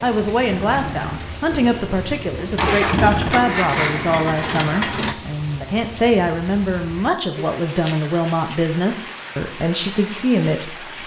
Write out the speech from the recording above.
I was away in Glasgow, hunting up the particulars of the great Scotch crab robberies all last summer, and I can't say I remember much of what was done in the Wilmot business. And she could see in it